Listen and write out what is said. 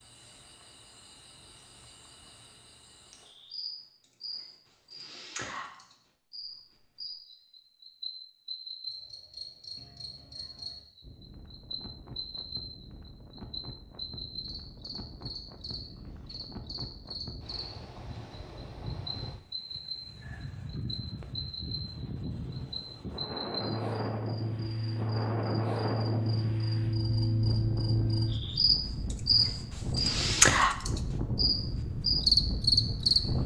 (no speech)